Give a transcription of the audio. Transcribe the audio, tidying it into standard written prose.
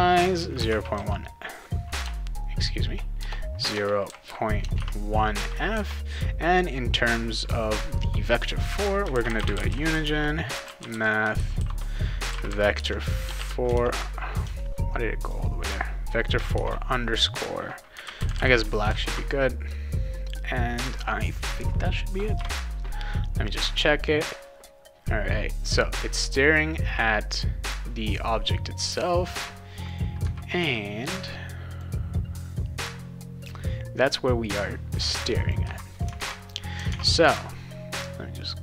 size 0.1, excuse me, 0.1f, and in terms of the vector4, we're going to do a Unigen math vector4. Why did it go all the way there? Vector4 underscore, I guess black should be good, and I think that should be it. Let me just check it. Alright, so it's staring at the object itself, and that's where we are staring at. So let me just